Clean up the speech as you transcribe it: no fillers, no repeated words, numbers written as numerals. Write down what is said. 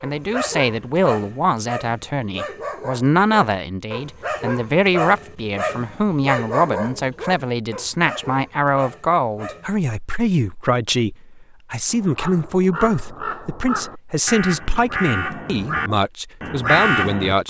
And they do say that Will was at our tourney, was none other, indeed, than the very Roughbeard from whom young Robin so cleverly did snatch my arrow of gold." "Hurry, I pray you," cried she. "I see them coming for you both. The Prince has sent his pikemen." He, Much, was bound to win the